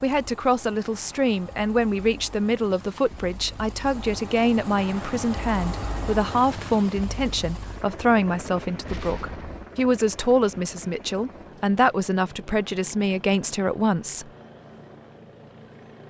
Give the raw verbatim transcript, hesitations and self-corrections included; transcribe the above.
We had to cross a little stream, and when we reached the middle of the footbridge, I tugged yet again at my imprisoned hand, with a half-formed intention of throwing myself into the brook. He was as tall as Missus Mitchell, and that was enough to prejudice me against her at once.